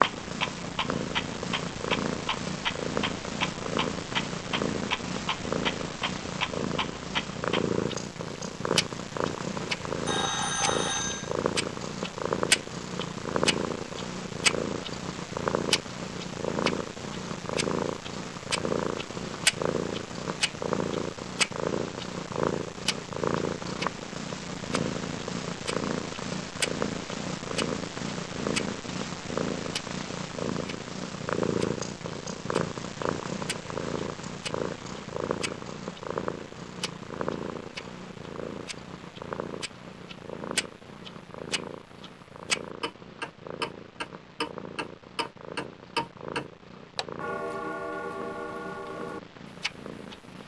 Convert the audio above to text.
(no speech)